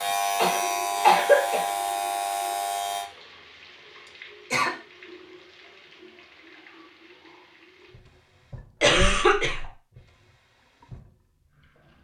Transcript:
(no speech)